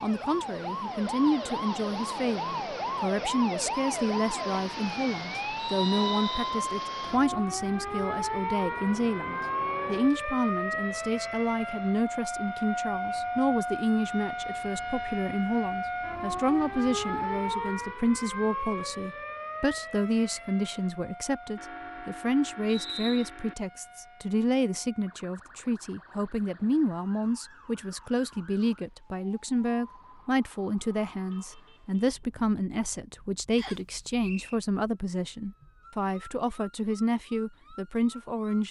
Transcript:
On the contrary, he continued to enjoy his favor. Corruption was scarcely less rife in Holland, though no one practiced it quite on the same scale as Odijk in Zeeland. The English Parliament and the States alike had no trust in King Charles, nor was the English match at first popular in Holland. A strong opposition arose against the prince's war policy. But though these conditions were accepted, the French raised various pretexts to delay the signature of the treaty, hoping that meanwhile Mons, which was closely beleaguered by Luxembourg, might fall into their hands, and thus become an asset which they could exchange for some other possession. 5. To offer to his nephew, the Prince of Orange,